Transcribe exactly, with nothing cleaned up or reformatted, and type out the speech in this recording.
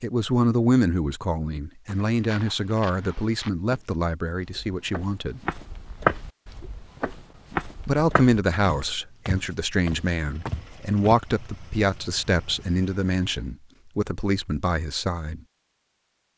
It was one of the women who was calling, and laying down his cigar, the policeman left the library to see what she wanted. "But I'll come into the house," answered the strange man, and walked up the piazza steps and into the mansion, with the policeman by his side.